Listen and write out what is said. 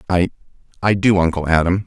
I do, Uncle Adam.